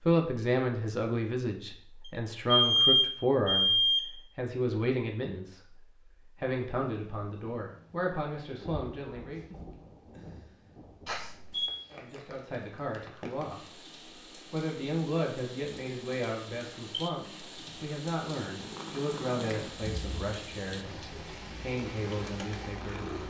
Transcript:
Philip examined his ugly visage and strong crooked forearm as he was waiting admittance, having pounded upon the door. Whereupon Mr. Sloane gently raised just outside the car to cool off. Whether the young blood has yet made his way out of Bascom's swamp, we have not learned. He looked round at his place of rush chairs, cane tables, and newspapers.